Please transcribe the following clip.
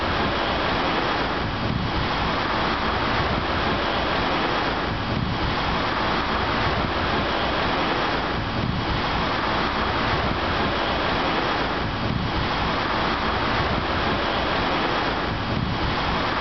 (no speech)